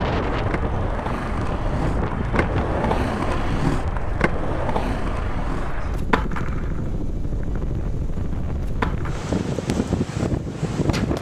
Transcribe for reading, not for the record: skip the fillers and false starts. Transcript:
(no speech)